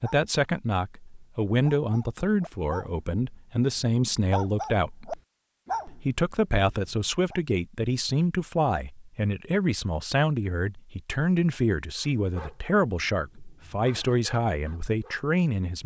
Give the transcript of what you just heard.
At that second knock a window on the 3rd floor opened, and the same snail looked out. He took the path at so swift a gait that he seemed to fly, and at every small sound he heard he turned in fear to see whether the terrible shark, 5 stories high and with a train in his